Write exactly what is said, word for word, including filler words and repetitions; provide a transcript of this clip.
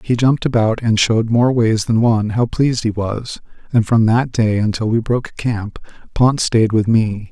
He jumped about and showed more ways than one how pleased he was, and from that day until we broke camp, Ponce stayed with me.